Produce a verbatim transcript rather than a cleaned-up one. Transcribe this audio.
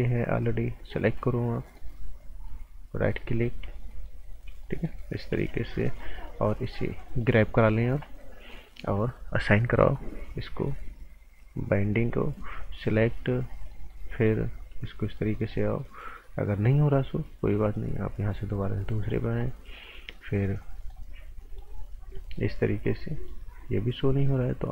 ये है already select करूँगा, राइट क्लिक, ठीक है, इस तरीके से, और इसे ग्रैब करा लें और, और असाइन कराओ इसको, बाइंडिंग को सिलेक्ट, फिर इसको इस तरीके से आओ। अगर नहीं हो रहा सो कोई बात नहीं, आप यहाँ से दोबारा से दूसरे पर आएँ, फिर इस तरीके से ये भी शो नहीं हो रहा है तो